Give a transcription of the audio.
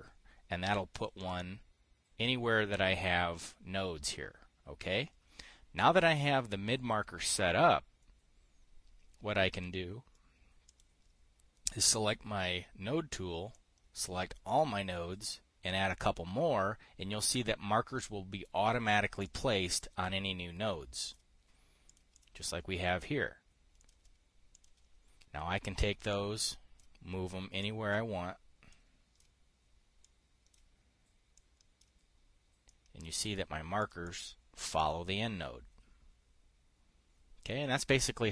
and that'll put one anywhere that I have nodes here. Okay? Now that I have the mid marker set up, what I can do is select my node tool, select all my nodes, and add a couple more, and you'll see that markers will be automatically placed on any new nodes, just like we have here. Now I can take those, move them anywhere I want, and you see that my markers follow the end node. Okay, and that's basically